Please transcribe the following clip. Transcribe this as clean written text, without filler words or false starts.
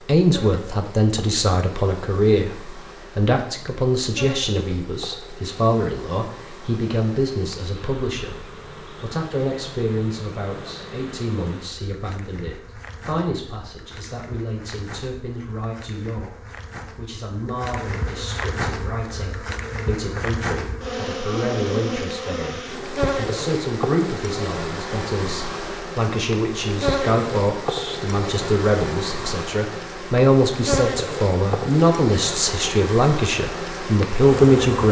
Ainsworth had then to decide upon a career, and acting upon the suggestion of Ebers, his father-in-law, he began business as a publisher, but after an experience of about 18 months he abandoned it. The finest passage is that relating Turpin's ride to York, which is a marvel of descriptive writing, painting country with a perennial interest for him, and a certain group of his novels, that is, Lancashire Witches, Guy Fawkes, the Manchester Rebels, etc., may almost be said to form a novelist's history of Lancashire, from the pilgrimage of